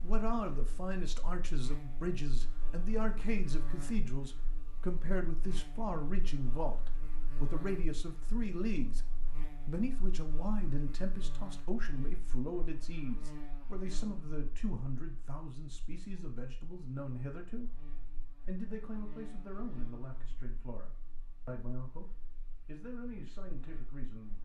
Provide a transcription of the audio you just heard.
What are the finest arches of bridges and the arcades of cathedrals compared with this far-reaching vault, with a radius of 3 leagues, beneath which a wide and tempest-tossed ocean may flow at its ease? Were they some of the 200,000 species of vegetables known hitherto? And did they claim a place of their own in the lacustrine flora? Cried my uncle. Is there any scientific reason